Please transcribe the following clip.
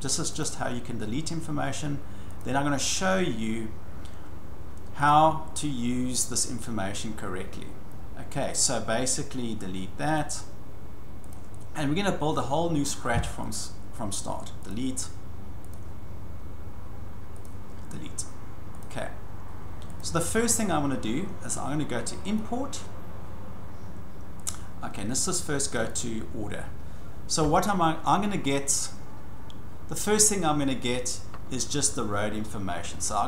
This is just how you can delete information. Then I'm going to show you how to use this information correctly. Okay, so basically delete that, and we're going to build a whole new scratch from start. Delete. Okay, so the first thing I want to do is I'm going to go to import. Okay, let's just first go to order. So what I'm going to get, the first thing I'm going to get is just the road information. So